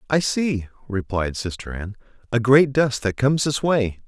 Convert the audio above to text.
"I see," replied Sister Anne, "a great dust that comes this way."